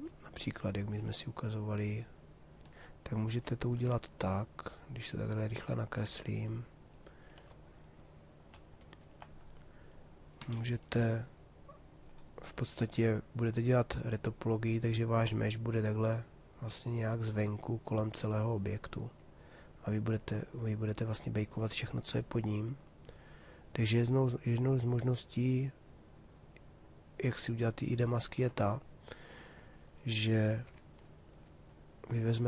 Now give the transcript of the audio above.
například, jak my jsme si ukazovali, tak můžete to udělat tak, když to takhle rychle nakreslím. Můžete v podstatě budete dělat retopologii, takže váš mesh bude takhle vlastně nějak zvenku kolem celého objektu. A vy budete vlastně bejkovat všechno, co je pod ním. Takže jednou z možností, jak si udělat ty ID masky, je ta, že vy vezmete